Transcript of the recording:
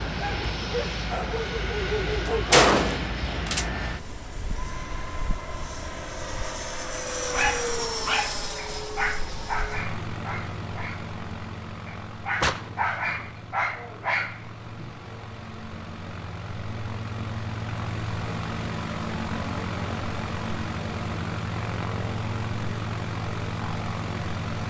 (no speech)